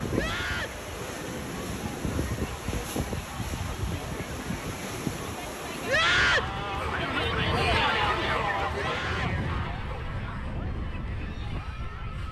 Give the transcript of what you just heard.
(no speech)